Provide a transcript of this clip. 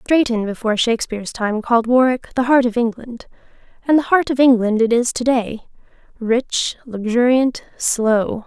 Drayton before Shakespeare's time called Warwick the heart of England, and the heart of England it is today, rich, luxuriant, slow,